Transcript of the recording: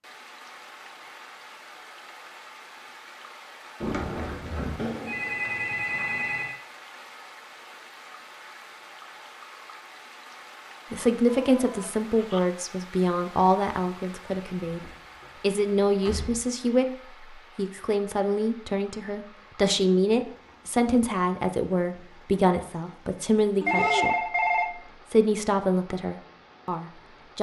The significance of the simple words was beyond all that eloquence could have conveyed. "Is it no use, Mrs. Hewitt?" he exclaimed suddenly, turning to her. "Does she mean it?" The sentence had, as it were, begun itself, but timidly cut it short. Sydney stopped and looked at her.